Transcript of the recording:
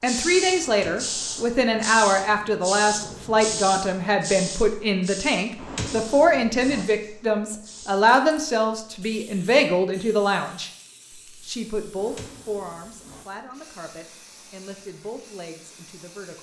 And 3 days later, within an hour after the last flight Dauntum had been put in the tank, the 4 intended victims allowed themselves to be inveigled into the lounge. She put both forearms flat on the carpet and lifted both legs into the vertical.